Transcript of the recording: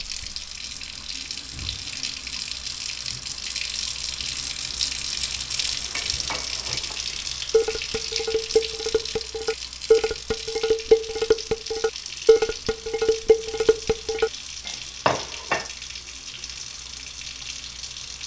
(no speech)